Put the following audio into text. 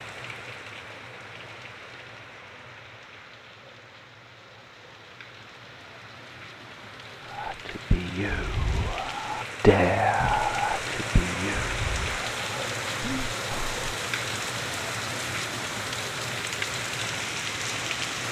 To be you, dare to be you.